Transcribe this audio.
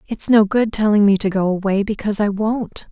It's no good telling me to go away because I won't.